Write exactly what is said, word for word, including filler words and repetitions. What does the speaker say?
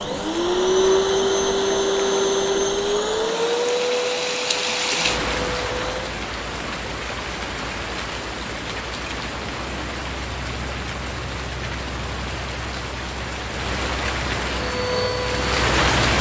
(no speech)